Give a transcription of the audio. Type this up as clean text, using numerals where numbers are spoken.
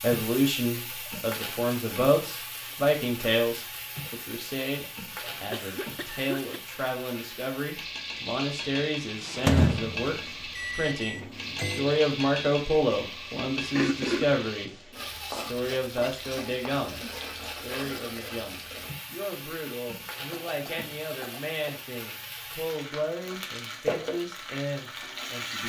evolution of the forms of boats, Viking tales, the Crusade as a tale of travel and discovery, monasteries as centers of work, printing, story of Marco Polo, Columbus's discovery, story of Vasco da Gama, story of Magellan. You're brutal, you're like any other man thing, cold-blooded and bitches and